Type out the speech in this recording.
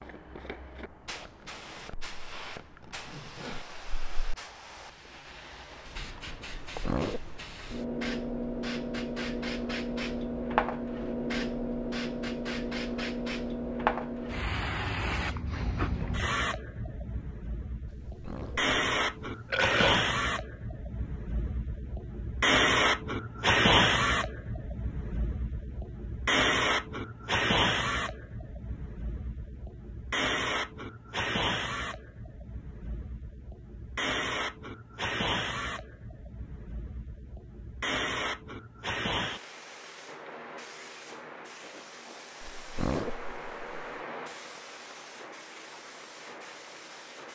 (no speech)